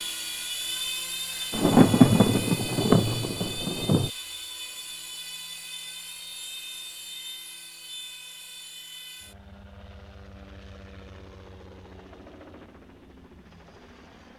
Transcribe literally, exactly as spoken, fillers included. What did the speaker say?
(no speech)